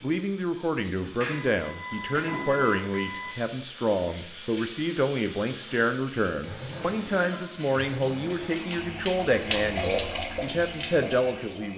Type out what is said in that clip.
Believing the recording to have broken down, he turned inquiringly to Captain Strong, but received only a blank stare in return. 20 times this morning while you were taking your control deck manual. He tapped his head delicately